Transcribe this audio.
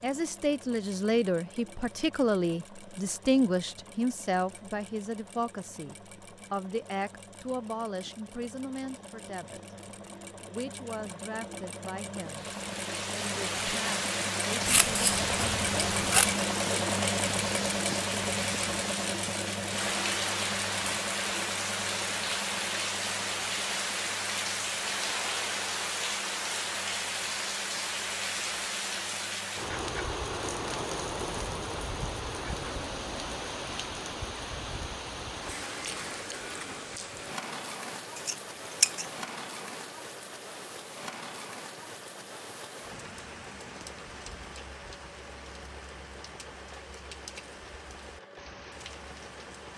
As a state legislator, he particularly distinguished himself by his advocacy of the act to abolish imprisonment for debit, which was drafted by him and which passed